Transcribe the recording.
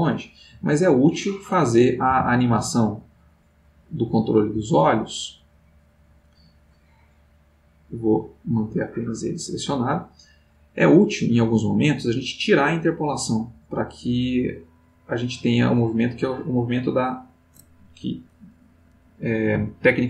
mas é útil fazer a animação do controle dos olhos. Eu vou manter apenas ele selecionado. É útil, em alguns momentos, a gente tirar a interpolação para que a gente tenha o movimento que é o movimento da técnica